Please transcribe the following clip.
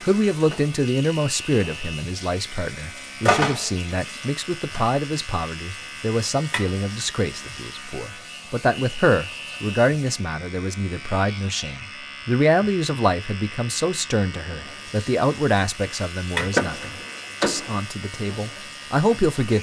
Could we have looked into the innermost spirit of him and his life's partner, we should have seen that, mixed with the pride of his poverty, there was some feeling of disgrace that he was poor, but that with her, regarding this matter, there was neither pride nor shame. The realities of life had become so stern to her that the outward aspects of them were as nothing. On to the table. I hope you'll forgive